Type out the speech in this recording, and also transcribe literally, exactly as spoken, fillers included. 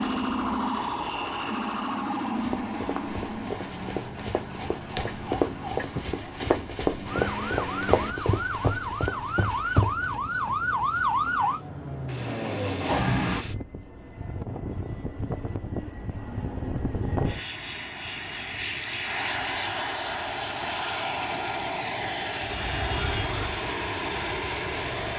(no speech)